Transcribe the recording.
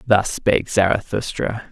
Thus spake Zarathustra.